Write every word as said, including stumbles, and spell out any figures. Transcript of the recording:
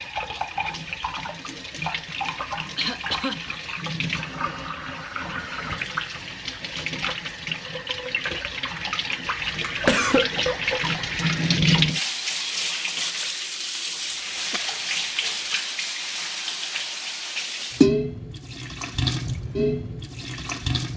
(no speech)